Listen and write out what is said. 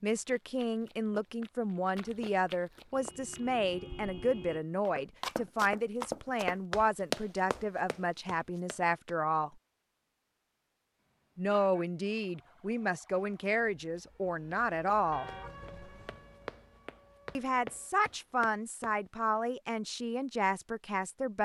Mr. King, in looking from one to the other, was dismayed and a good bit annoyed to find that his plan wasn't productive of much happiness after all. "No, indeed, we must go in carriages or not at all." "We've had such fun," sighed Polly, and she and Jasper cast their